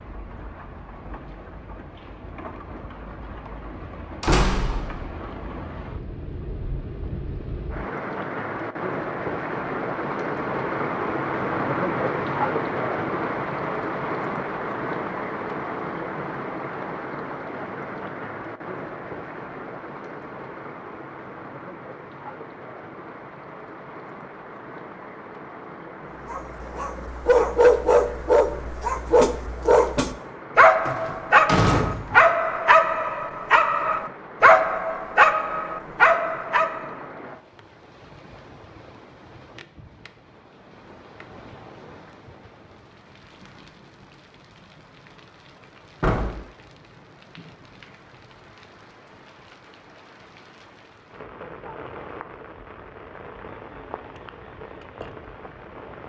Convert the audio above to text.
(no speech)